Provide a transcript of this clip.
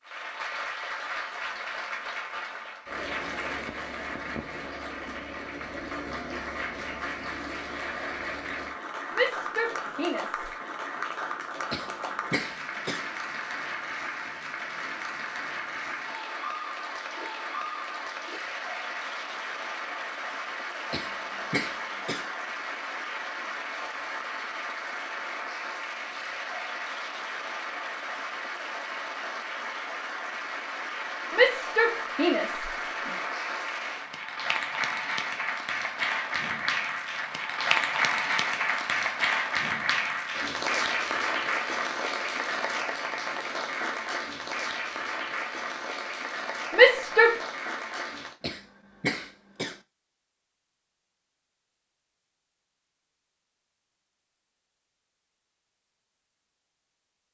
Mr. Penis. Mr. Penis.